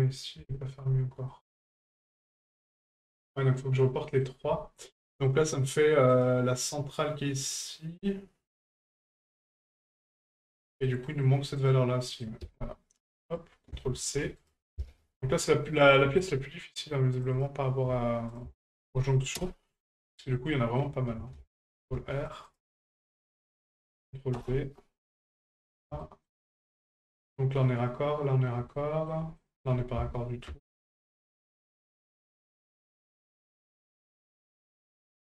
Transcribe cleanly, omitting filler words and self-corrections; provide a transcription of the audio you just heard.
Ici, il va faire mieux encore. Ouais, donc il faut que je reporte les 3. Donc là, ça me fait la centrale qui est ici. Et du coup, il nous manque cette valeur-là aussi. Voilà. Hop, CTRL-C. Donc là, c'est la pièce la plus difficile, hein, visiblement, par rapport aux jonctions. Parce que du coup, il y en a vraiment pas mal. Hein. CTRL-R. CTRL-V. Ah. Donc là, on est raccord. Là, on est raccord. Là, on n'est pas raccord du tout.